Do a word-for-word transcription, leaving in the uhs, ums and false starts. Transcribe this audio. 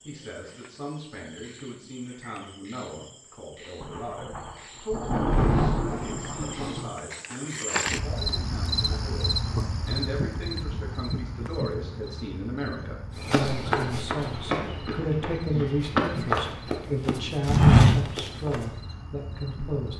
He says that some Spaniards who had seen the town of Manoa, called El Dorado, told him that one side and the all the towns of the world, and everything which the conquistadores had seen in America. Could have taken the respecters with the chaff and straw that composed